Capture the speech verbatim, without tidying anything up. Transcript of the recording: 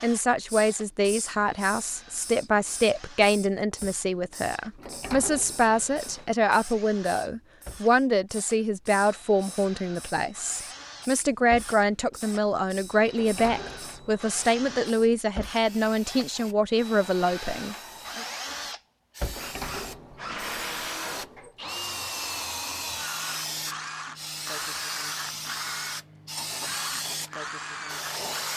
In such ways as these, Harthouse, step by step, gained an intimacy with her. Missus Sparsit, at her upper window, wondered to see his bowed form haunting the place. Mister Gradgrind took the mill owner greatly aback with a statement that Louisa had had no intention whatever of eloping.